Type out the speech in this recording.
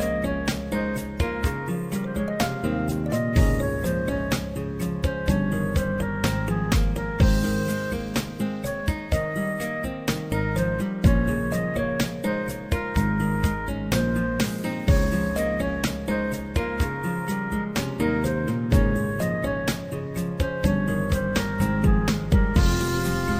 (no speech)